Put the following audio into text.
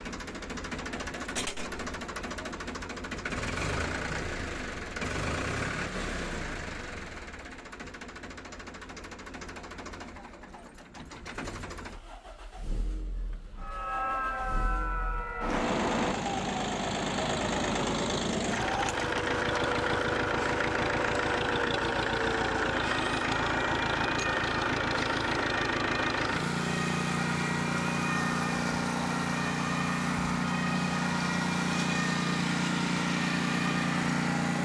(no speech)